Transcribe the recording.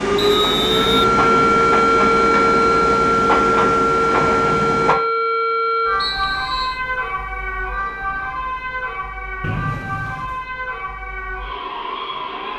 (no speech)